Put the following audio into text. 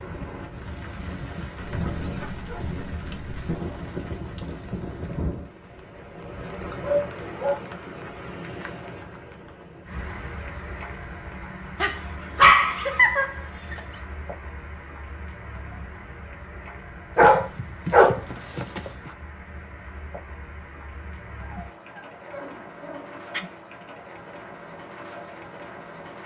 (no speech)